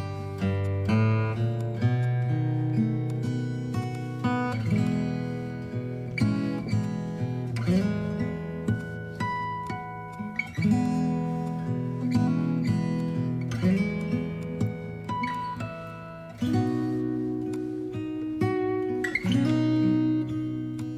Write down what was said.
(no speech)